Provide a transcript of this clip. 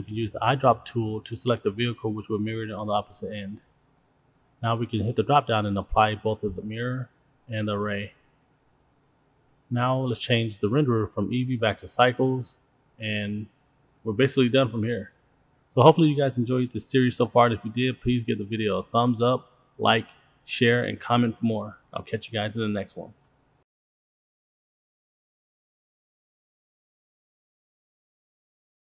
We can use the eyedrop tool to select the vehicle which will mirror it on the opposite end. Now we can hit the drop down and apply both of the mirror and the array. Now let's change the renderer from Eevee back to Cycles, and we're basically done from here. So hopefully you guys enjoyed this series so far, and if you did, please give the video a thumbs up, like, share, and comment for more. I'll catch you guys in the next one.